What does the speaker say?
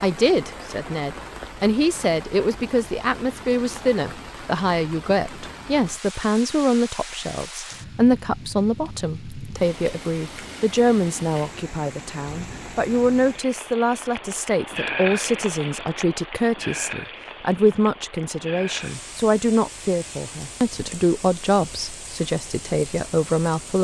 "I did," said Ned, "and he said it was because the atmosphere was thinner the higher you get." "Yes, the pans were on the top shelves and the cups on the bottom," Tavia agreed. "The Germans now occupy the town, but you will notice the last letter states that all citizens are treated courteously and with much consideration, so I do not fear for her." "Better to do odd jobs," suggested Tavia over a mouthful